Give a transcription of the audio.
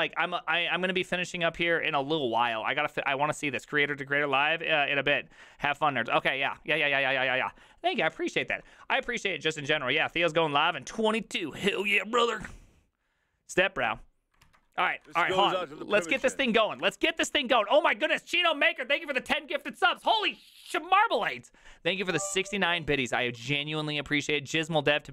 like I'm gonna be finishing up here in a little while. I want to see this creator to creator live in a bit. Have fun, nerds. Okay, yeah. Thank you. I appreciate that. I appreciate it just in general. Yeah, Theo's going live in 22. Hell yeah, brother. Step brow. All right, hold on. Let's get this thing going. Oh my goodness, Cheeto Maker, thank you for the 10 gifted subs. Holy marmalades. Thank you for the 69 biddies. I genuinely appreciate it. Jizmal Dev to